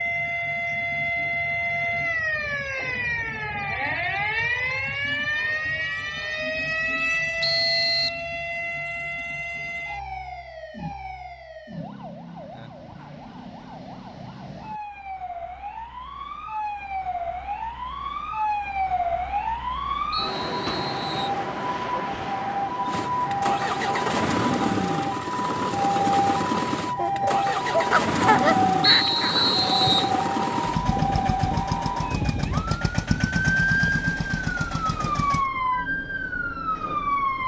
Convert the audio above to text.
(no speech)